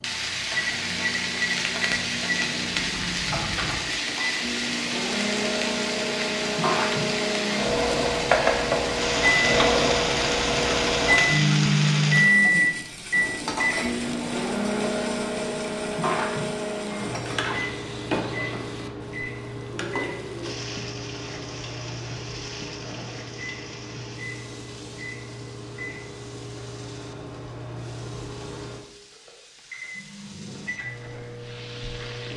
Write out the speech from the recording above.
(no speech)